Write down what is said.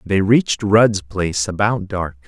They reached Rudd's place about dark.